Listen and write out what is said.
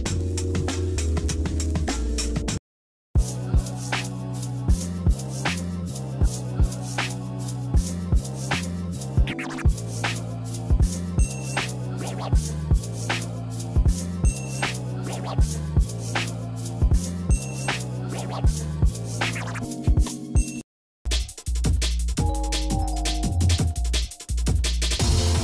(no speech)